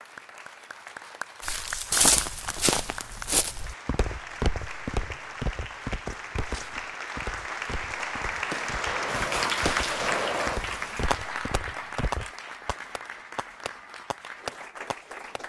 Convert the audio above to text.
(no speech)